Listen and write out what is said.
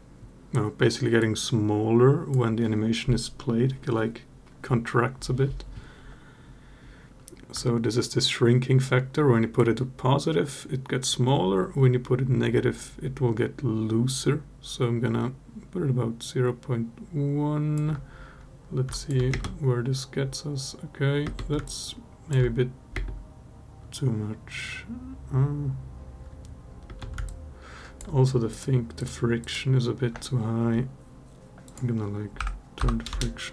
basically getting smaller when the animation is played. It like contracts a bit. So this is the shrinking factor. When you put it to positive, it gets smaller. When you put it negative, it will get looser. So I'm gonna put it about 0.1. Let's see where this gets us. Okay, that's maybe a bit too much. Also the friction is a bit too high. I'm gonna like turn the friction